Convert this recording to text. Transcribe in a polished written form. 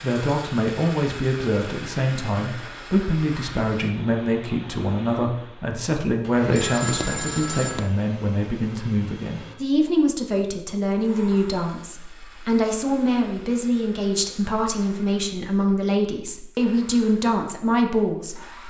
Their dogs may always be observed at the same time, openly disparaging the men they keep to one another, and settling where they shall respectively take their men when they begin to move again. The evening was devoted to learning the new dance, and I saw Mary busily engaged imparting information among the ladies. We do and dance at my balls,